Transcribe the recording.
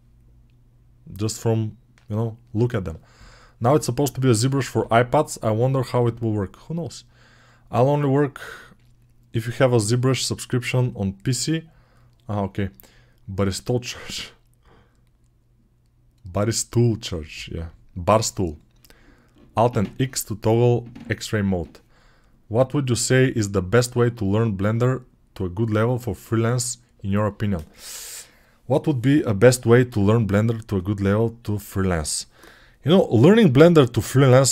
Just from, you know, look at them. Now it's supposed to be a ZBrush for iPads. I wonder how it will work. Who knows? I'll only work if you have a ZBrush subscription on PC. Okay. Barstool Church. Barstool Church, yeah. Barstool. Alt and X to toggle X-ray mode. What would you say is the best way to learn Blender to a good level for freelance, in your opinion? What would be a best way to learn Blender to a good level to freelance? You know, learning Blender to freelance